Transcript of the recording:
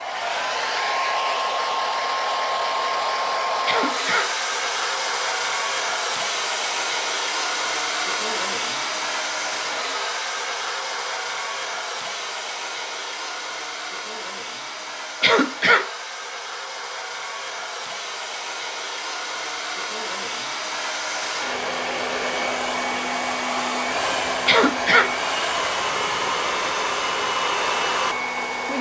(no speech)